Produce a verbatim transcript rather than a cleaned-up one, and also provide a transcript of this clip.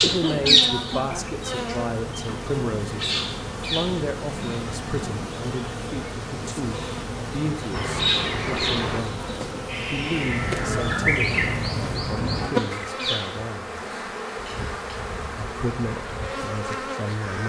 Maids with baskets of violets and primroses flung their offerings prettily under the feet of the two beauteous blushing brides, who leaned so timidly on the queen's proud arm. I could not, as a